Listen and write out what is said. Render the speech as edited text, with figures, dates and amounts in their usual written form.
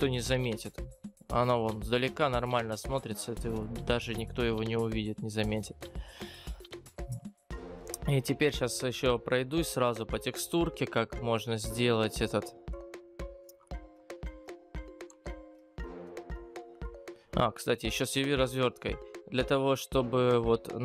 никто не заметит. Она вон сдалека нормально смотрится, даже никто его не увидит, не заметит. И теперь сейчас еще пройдусь сразу по текстурке, как можно сделать этот. Кстати, еще с UV развёрткой. Для того, чтобы вот